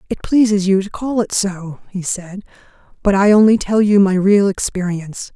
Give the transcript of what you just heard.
"It pleases you to call it so," he said, "but I only tell you my real experience.